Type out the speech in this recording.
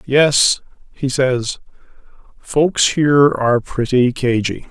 "Yes," he says, "folks here are pretty cagey."